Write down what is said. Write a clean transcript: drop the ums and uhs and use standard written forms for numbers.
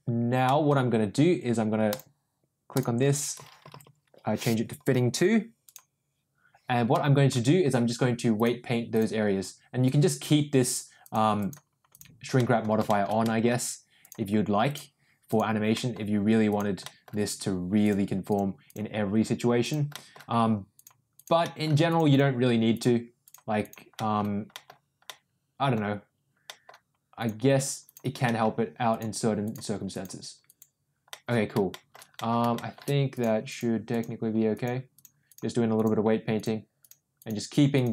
Now what I'm going to do is I'm going to click on this, change it to fitting to, and what I'm going to do is I'm just going to weight paint those areas. And you can just keep this shrink wrap modifier on, I guess, if you'd like, for animation, if you really wanted this to really conform in every situation. But in general, you don't really need to. Like, I don't know. I guess it can help it out in certain circumstances. Okay, cool. I think that should technically be okay. Just doing a little bit of weight painting and just keeping